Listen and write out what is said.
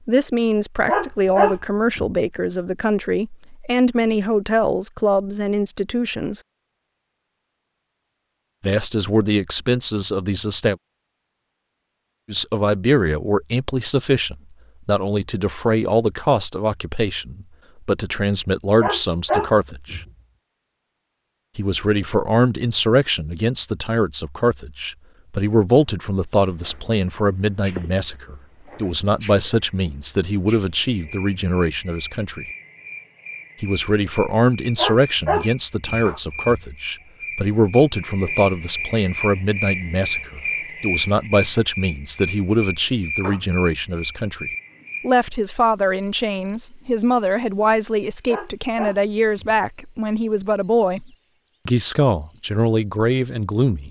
This means practically all the commercial bakers of the country, and many hotels, clubs, and institutions. Vast as were the expenses of these establishments, of Iberia were amply sufficient, not only to defray all the cost of occupation, but to transmit large sums to Carthage. He was ready for armed insurrection against the tyrants of Carthage, but he revolted from the thought of this plan for a midnight massacre. It was not by such means that he would have achieved the regeneration of his country. He was ready for armed insurrection against the tyrants of Carthage, but he revolted from the thought of this plan for a midnight massacre. It was not by such means that he would have achieved the regeneration of his country. Left his father in chains, his mother had wisely escaped to Canada years back, when he was but a boy. Giscon, generally grave and gloomy,